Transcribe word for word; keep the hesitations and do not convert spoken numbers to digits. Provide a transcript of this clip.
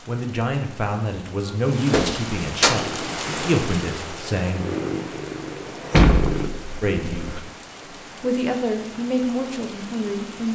When the giant found that it was no use keeping it shut, he opened it, saying, "Brave youth." With the other he made more children hungry and